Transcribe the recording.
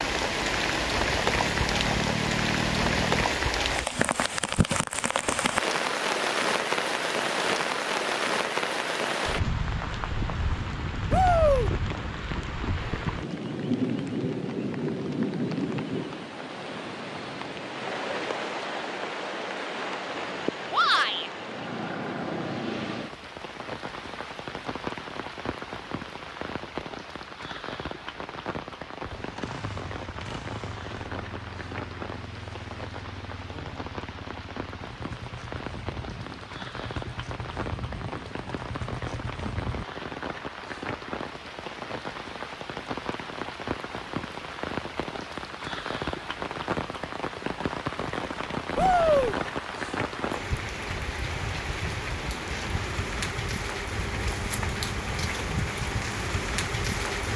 (no speech)